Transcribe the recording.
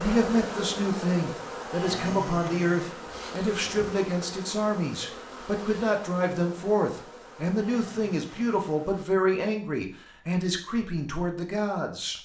Ye have met this new thing that has come upon the earth, and have striven against its armies, but could not drive them forth. And the new thing is beautiful, but very angry, and is creeping toward the gods.